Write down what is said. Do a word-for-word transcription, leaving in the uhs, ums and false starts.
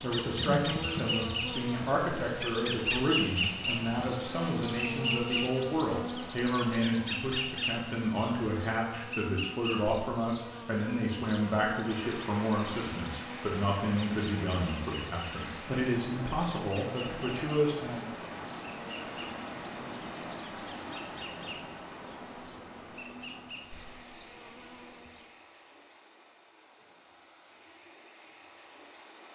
There was a striking resemblance in the architecture of the Caribbean and that of some of the nations of the Old World. Taylor managed to push the captain onto a hatch that had floated off from us, and then they swam back to the ship for more assistance, but nothing could be done for the captain. But it is impossible that the Quichuas had